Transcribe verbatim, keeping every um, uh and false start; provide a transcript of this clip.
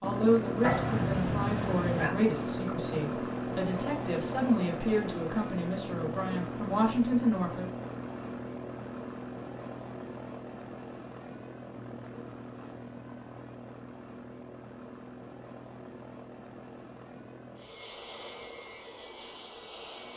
Although the writ had been applied for in the greatest secrecy, a detective suddenly appeared to accompany Mister O'Brien from Washington to Norfolk.